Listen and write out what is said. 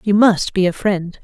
You must be a friend.